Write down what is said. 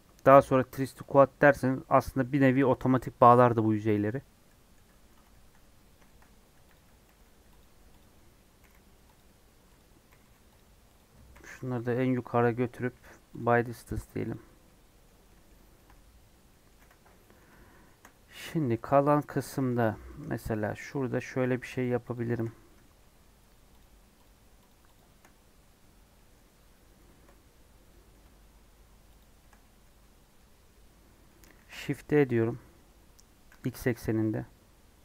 Daha sonra twist to quad derseniz aslında bir nevi otomatik bağlardı bu yüzeyleri. Şunları da en yukarı götürüp by distance diyelim. Şimdi kalan kısımda mesela şurada şöyle bir şey yapabilirim. Shift D diyorum. X ekseninde.